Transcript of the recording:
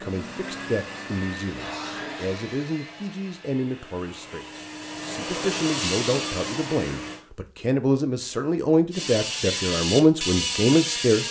becoming fixed depth in New Zealand, as it is in the Fijis and in the Torres Straits. Superstition is no doubt partly to blame, but cannibalism is certainly owing to the fact that there are moments when game is scarce